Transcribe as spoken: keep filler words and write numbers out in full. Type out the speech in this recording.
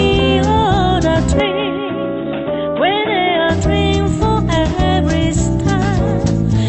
(no speech)